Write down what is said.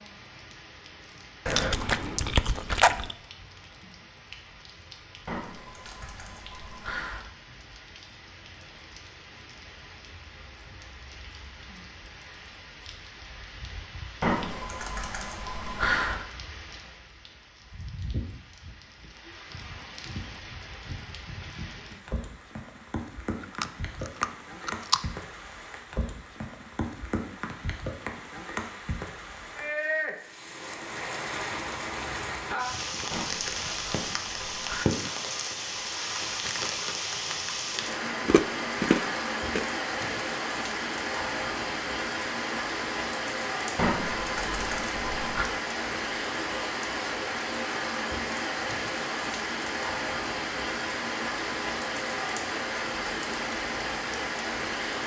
(no speech)